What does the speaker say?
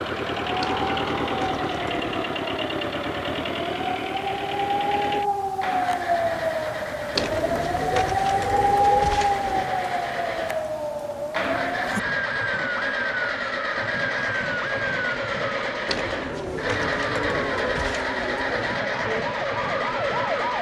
(no speech)